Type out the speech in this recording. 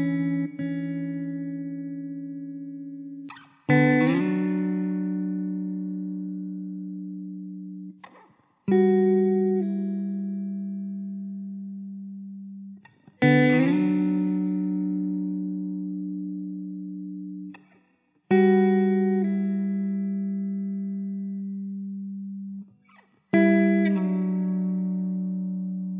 (no speech)